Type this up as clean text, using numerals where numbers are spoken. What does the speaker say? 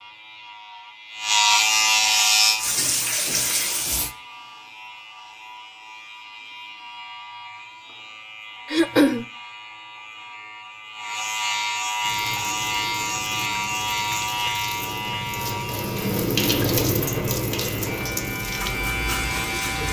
(no speech)